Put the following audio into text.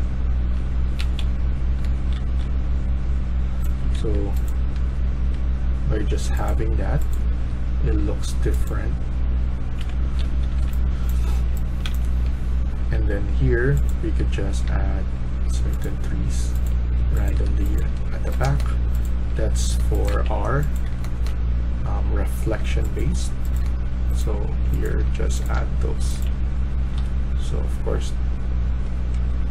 So by just having that, it looks different. And then here we could just add certain trees randomly at the back. That's for our reflection based. So here just add those. So of course